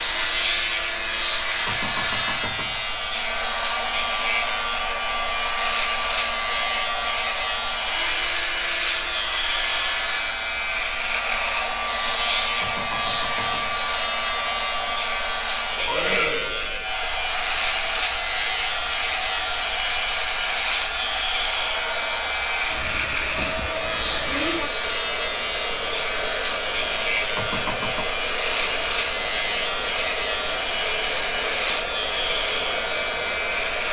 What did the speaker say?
(no speech)